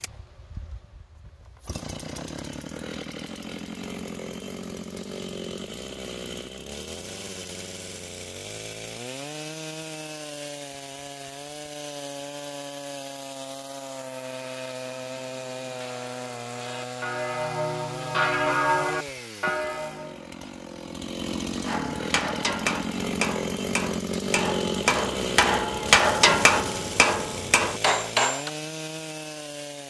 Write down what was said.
(no speech)